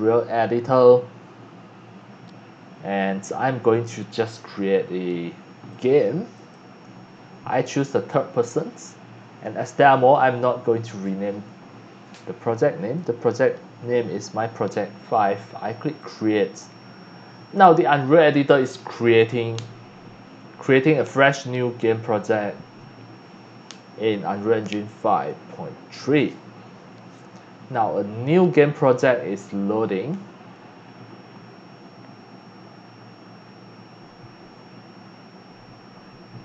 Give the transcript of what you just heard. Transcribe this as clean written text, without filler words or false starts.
real editor, and I'm going to just create a game. I choose the third person, and as demo, I'm not going to rename the project name. The project name is my project 5. I click create. Now the Unreal Editor is creating a fresh new game project in Unreal Engine 5.3. Now a new game project is loading.